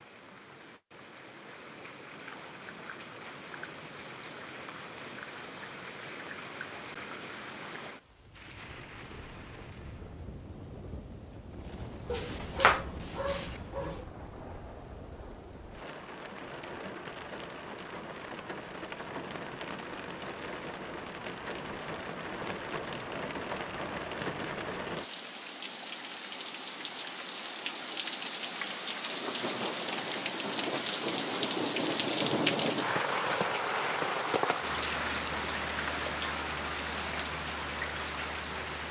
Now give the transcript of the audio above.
(no speech)